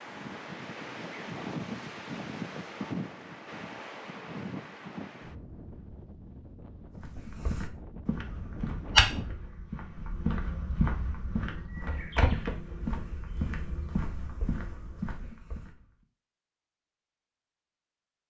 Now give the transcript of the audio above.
(no speech)